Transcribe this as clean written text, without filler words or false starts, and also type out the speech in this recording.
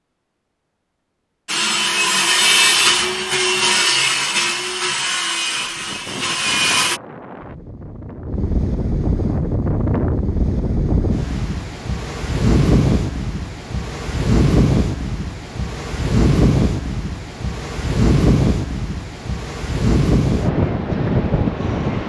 (no speech)